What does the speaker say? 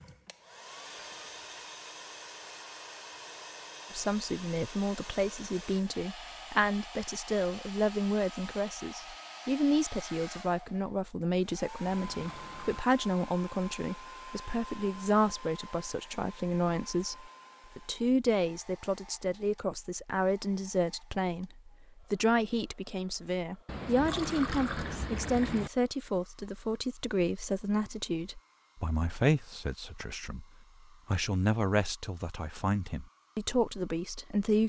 Some souvenir from all the places he had been to, and, better still, of loving words and caresses. Even these petioles of life could not ruffle the Major's equanimity, but Paganel, on the contrary, was perfectly exasperated by such trifling annoyances. For 2 days they plodded steadily across this arid and deserted plain. The dry heat became severe. The Argentine pampas extend from the 34th to the 40th degree of southern latitude. "By my faith," said Sir Tristram, "I shall never rest till that I find him." He talked to the beast, and the